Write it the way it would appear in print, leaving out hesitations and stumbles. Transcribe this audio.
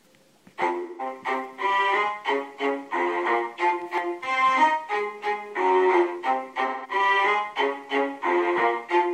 (no speech)